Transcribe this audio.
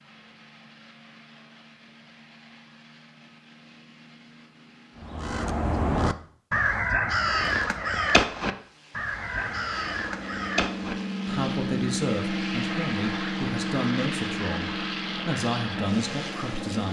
Have what they deserve, and tell me who has done no such wrong, as I have done, is not corrupt design.